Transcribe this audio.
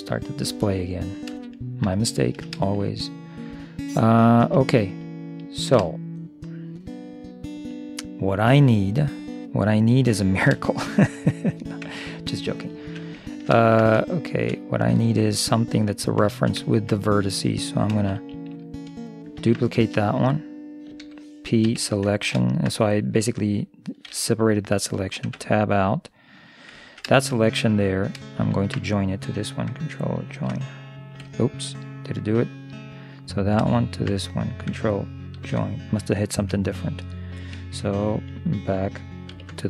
start the display again. My mistake, always. Okay, so what I need is a miracle. Just joking. Okay, what I need is something that's a reference with the vertices. So I'm gonna duplicate that one. P selection. And so I basically separated that selection. Tab out. That selection there, I'm going to join it to this one. Control join. Oops, did it do it? So that one to this one. Control join. Must have hit something different. So back to